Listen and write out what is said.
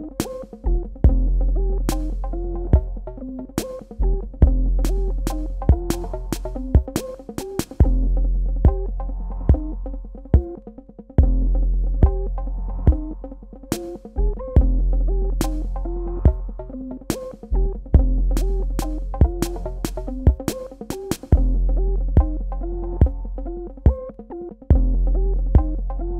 (no speech)